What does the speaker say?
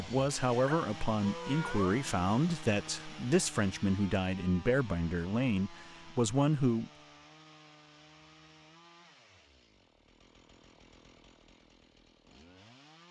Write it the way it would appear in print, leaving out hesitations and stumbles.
was, however, upon inquiry found that this Frenchman who died in Bearbinder Lane was one who